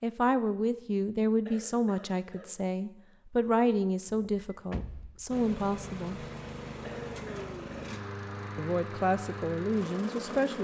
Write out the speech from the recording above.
If I were with you there would be so much I could say, but writing is so difficult, so impossible. Avoid classical illusions, especially